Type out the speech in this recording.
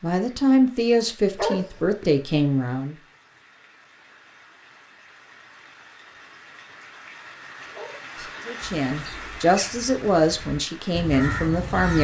By the time Thea's 15th birthday came round, her chin, just as it was when she came in from the farmyard.